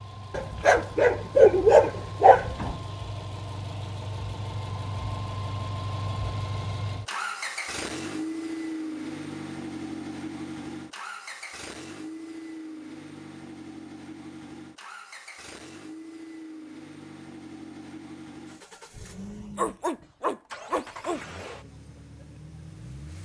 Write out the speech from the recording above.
(no speech)